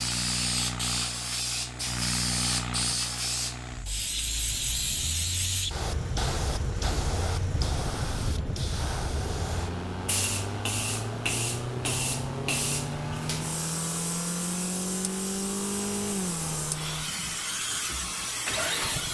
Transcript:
(no speech)